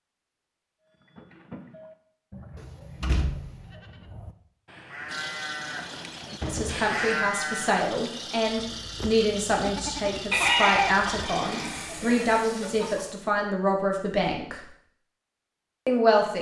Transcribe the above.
This is Country House for Sale, and needing something to take his spite out upon, redoubled his efforts to find the robber of the bank. Wealthy.